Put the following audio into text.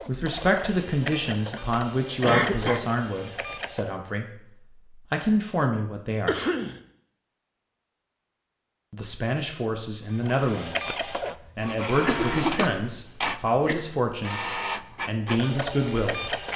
"With respect to the conditions upon which you are to possess Arnwood," said Humphrey, "I can inform you what they are. The Spanish force is in the Netherlands, and Edward, with his friends, followed his fortunes and gained his goodwill.